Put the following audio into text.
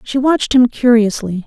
She watched him curiously.